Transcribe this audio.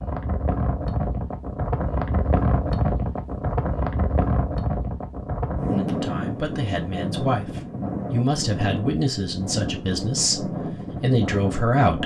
No time but the headman's wife. You must have had witnesses in such a business. And they drove her out.